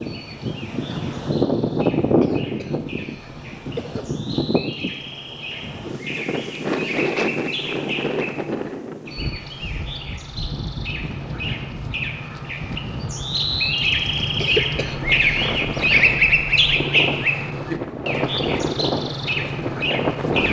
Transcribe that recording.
(no speech)